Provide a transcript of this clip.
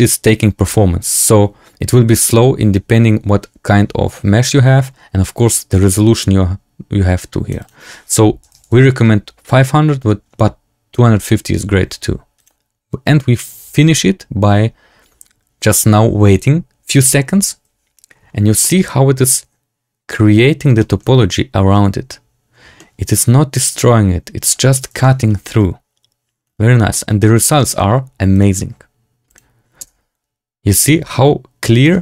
is taking performance. So it will be slow in depending what kind of mesh you have, and of course the resolution you have to here. So we recommend 500, but 250 is great too. And we finish it by just now waiting a few seconds, and you see how it is creating the topology around it. It is not destroying it, it's just cutting through. Very nice, and the results are amazing. You see how clear